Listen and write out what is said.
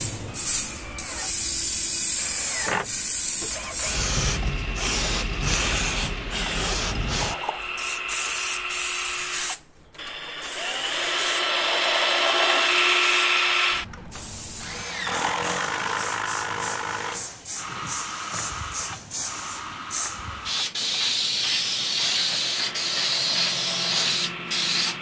(no speech)